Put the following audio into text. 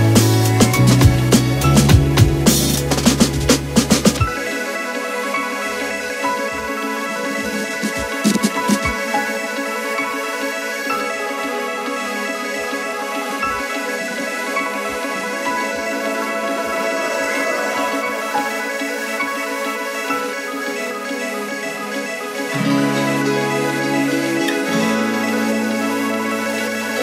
(no speech)